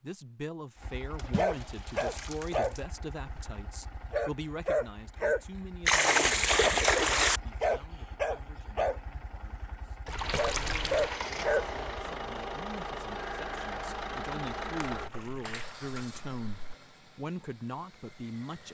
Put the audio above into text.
This bill of fare, warranted to destroy the best of appetites, will be recognized by too many of the neighbors to be found at the average American farmhouse. Which only proved the rule during tone. One could not but be much